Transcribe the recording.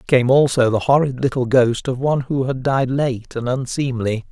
came also the horrid little ghost of one who had died late and unseemly.